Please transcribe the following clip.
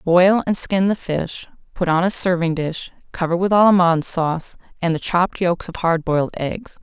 Boil and skin the fish, put on a serving dish, cover with Allemande sauce and the chopped yolks of hard-boiled eggs.